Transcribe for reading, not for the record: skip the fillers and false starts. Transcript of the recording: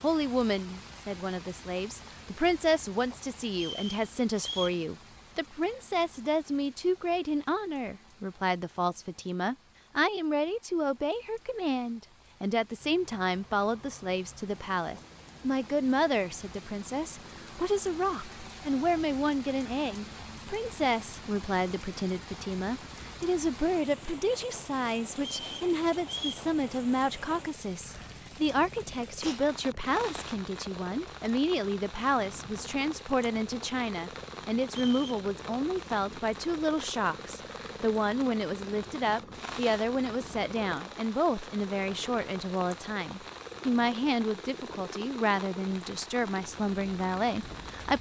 "Holy woman," said one of the slaves, "the princess wants to see you, and has sent us for you." "The princess does me too great an honour," replied the false Fatima. "I am ready to obey her command," and at the same time followed the slaves to the palace. "My good mother," said the princess, "what is a roc, and where may one get an egg?" "Princess," replied the pretended Fatima, "it is a bird of prodigious size, which inhabits the summit of Mount Caucasus. The architect who built your palace can get you one." Immediately the palace was transported into China, and its removal was only felt by two little shocks, the one when it was lifted up, the other when it was set down, and both in a very short interval of time. Taking my hand with difficulty, rather than disturb my slumbering valet, I